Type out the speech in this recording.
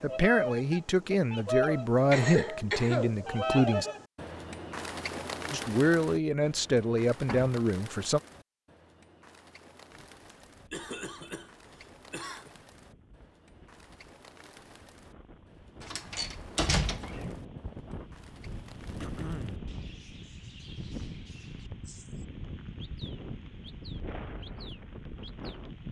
Apparently, he took in the very broad hint contained in the concluding just wearily and unsteadily up and down the room for some...